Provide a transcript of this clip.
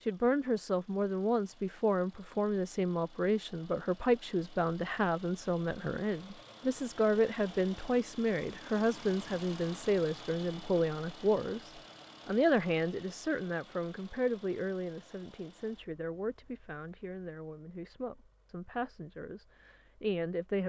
She had burned herself more than once before in performing the same operation, but her pipe she was bound to have, and so met her end. Mrs. Garbutt had been twice married, her husbands having been sailors during the Napoleonic Wars. On the other hand, it is certain that from comparatively early in the 17th century there were to be found here and there women who smoked. Some passengers, and, if they